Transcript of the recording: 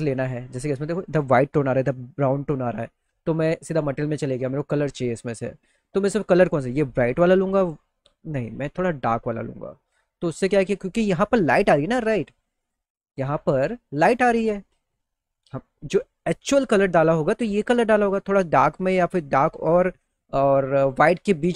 लेना है, जैसे कि इसमें देखो द वाइट टोन आ रहा है, द ब्राउन टोन आ रहा है, तो मैं सीधा मटेरियल में चले गया, मेरे को कलर चाहिए इसमें से, तो मैं सिर्फ कलर कौन सा, ये ब्राइट वाला लूँगा, नहीं मैं थोड़ा डार्क वाला लूँगा। तो उससे क्या है कि क्योंकि यहाँ पर लाइट आ रही है ना, राइट, यहाँ पर लाइट आ रही है, हम जो एक्चुअल कलर डाला होगा तो ये कलर डाला होगा, थोड़ा डार्क में या फिर डार्क और वाइट के बीच